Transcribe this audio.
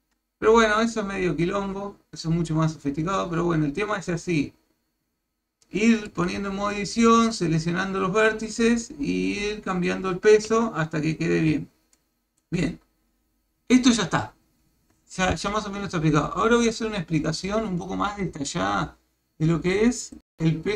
Pero bueno, eso es medio quilombo, eso es mucho más sofisticado, pero bueno, el tema es así. Ir poniendo en modo edición, seleccionando los vértices y ir cambiando el peso hasta que quede bien. Bien, esto ya está. Ya más o menos está explicado. Ahora voy a hacer una explicación un poco más detallada de lo que es el peso